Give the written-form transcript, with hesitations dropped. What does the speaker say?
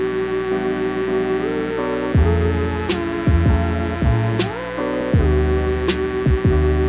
(no speech)